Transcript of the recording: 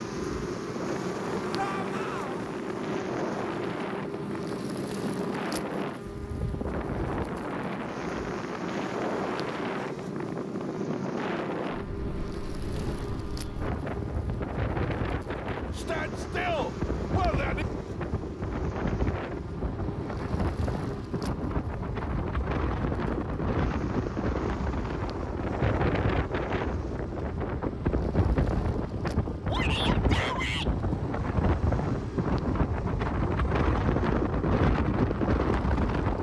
Stand still! Well then...